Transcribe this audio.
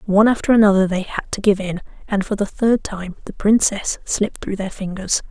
One after another they had to give in, and for the third time the princess slipped through their fingers.